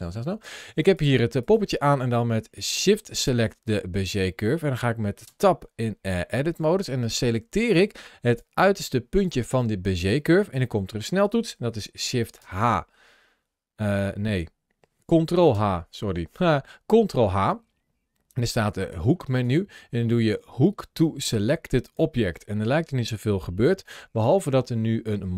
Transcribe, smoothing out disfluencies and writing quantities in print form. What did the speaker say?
Snel. Ik heb hier het poppetje aan en dan met Shift select de Bezier curve. En dan ga ik met Tab in edit modus. En dan selecteer ik het uiterste puntje van die Bezier curve. En dan komt er een sneltoets. Dat is Shift H. Ctrl H, sorry. Ctrl H. En er staat de hoekmenu en dan doe je hook to selected object. En er lijkt er niet zoveel gebeurd, behalve dat er nu een